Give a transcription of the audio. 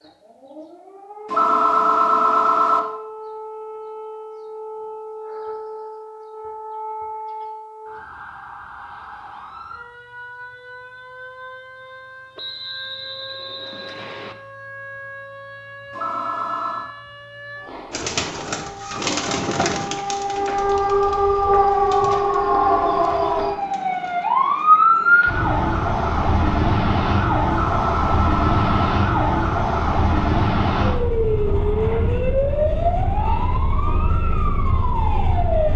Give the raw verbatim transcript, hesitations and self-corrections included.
(no speech)